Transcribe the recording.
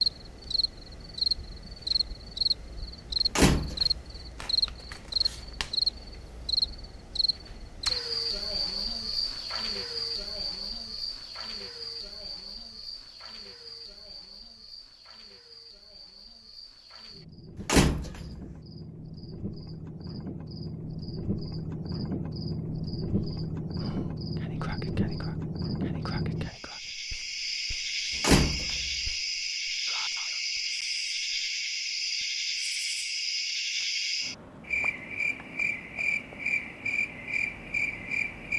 (no speech)